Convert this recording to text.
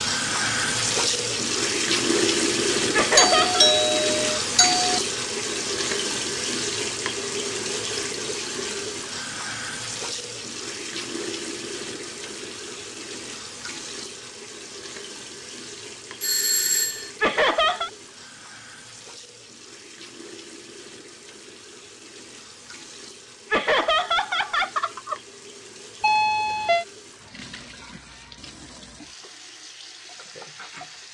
(no speech)